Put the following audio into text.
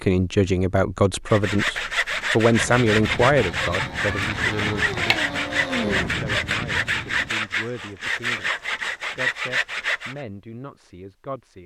in judging about God's providence. For when Samuel inquired of God whether he should anoint worthy of the kingdom, God said, "Men do not see as God sees."